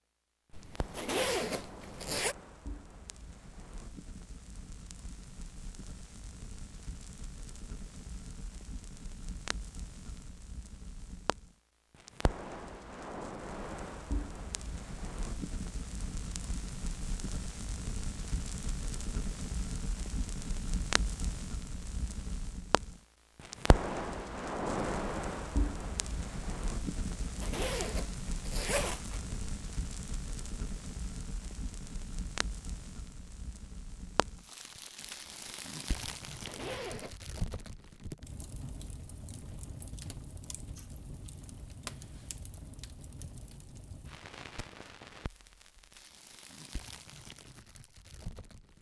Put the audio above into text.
(no speech)